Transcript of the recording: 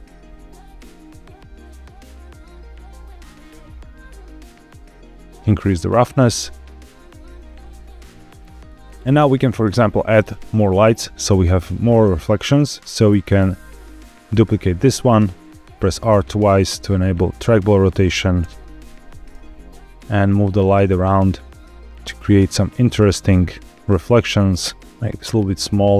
Increase the roughness. And now we can, for example, add more lights so we have more reflections. So we can duplicate this one, press R twice to enable trackball rotation, and move the light around to create some interesting reflections. Make this a little bit smaller.